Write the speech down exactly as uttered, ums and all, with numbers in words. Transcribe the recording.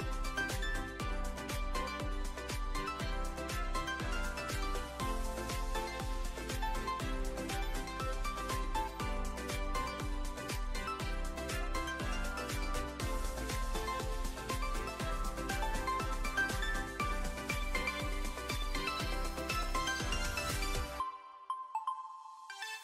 (no speech)